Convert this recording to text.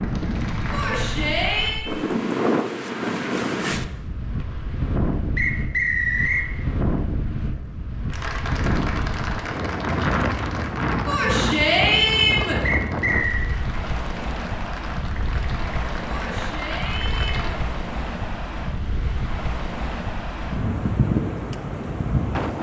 (no speech)